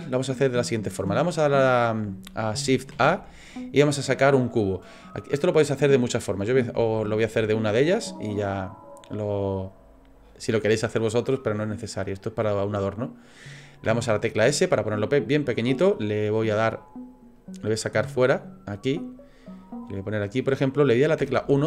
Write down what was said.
lo vamos a hacer de la siguiente forma. Le vamos a dar a Shift A y vamos a sacar un cubo. Esto lo podéis hacer de muchas formas. Yo lo voy a hacer de una de ellas y ya si lo queréis hacer vosotros, pero no es necesario. Esto es para un adorno. Le damos a la tecla S para ponerlo bien pequeñito. Le voy a sacar fuera, aquí. Le voy a poner aquí, por ejemplo, le doy a la tecla 1